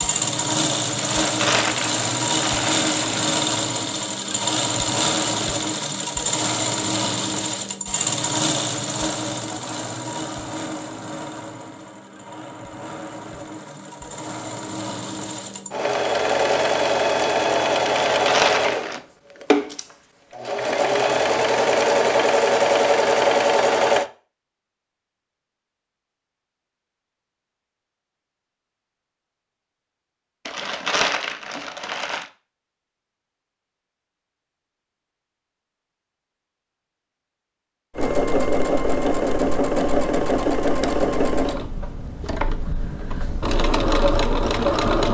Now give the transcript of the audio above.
(no speech)